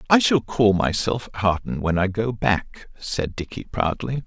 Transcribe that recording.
"I shall call myself Harton when I go back," said Dicky proudly.